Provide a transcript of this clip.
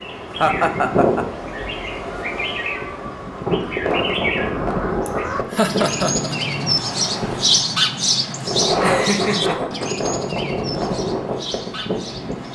(no speech)